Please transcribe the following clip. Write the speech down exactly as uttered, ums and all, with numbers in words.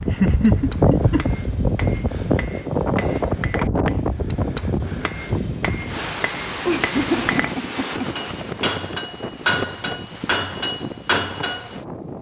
(no speech)